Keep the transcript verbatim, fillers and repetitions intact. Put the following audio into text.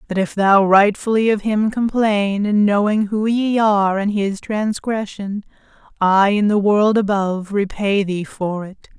But if thou rightfully of him complain, and knowing who ye are and his transgression, I in the world above repay thee for it.